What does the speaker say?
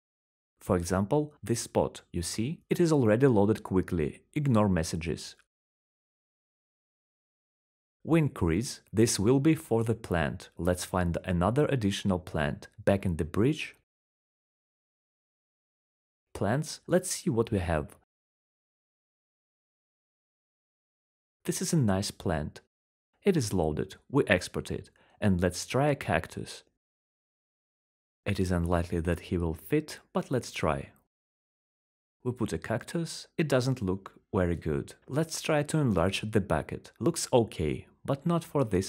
For example, this spot, you see, it is already loaded quickly, ignore messages. We increase, this will be for the plant. Let's find another additional plant. Back in the bridge. Plants, let's see what we have. This is a nice plant. It is loaded, we export it, and let's try a cactus. It is unlikely that he will fit, but let's try. We put a cactus, it doesn't look very good. Let's try to enlarge the bucket. Looks okay, but not for this